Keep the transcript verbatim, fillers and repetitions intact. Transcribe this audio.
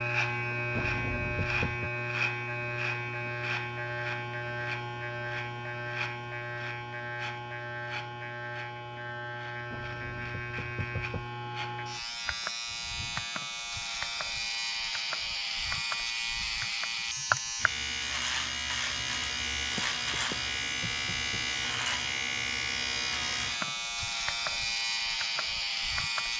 (no speech)